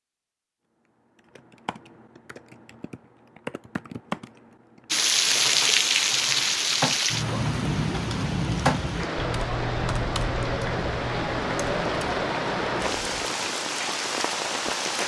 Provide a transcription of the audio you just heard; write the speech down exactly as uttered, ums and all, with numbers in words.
(no speech)